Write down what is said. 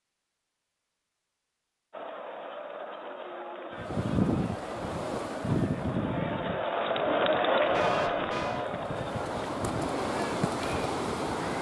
(no speech)